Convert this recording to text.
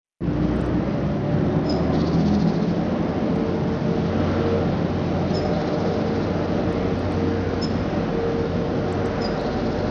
(no speech)